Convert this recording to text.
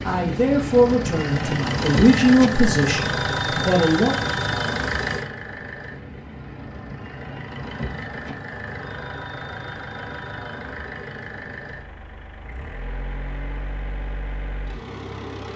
I therefore return to my original position that a large